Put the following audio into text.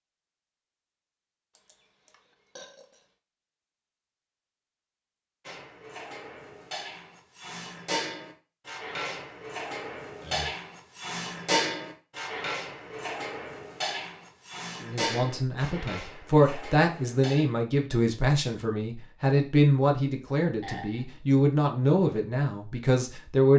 Wanton appetite, for that is the name I give to his passion for me. Had it been what he declared it to be, you would not know of it now, because there would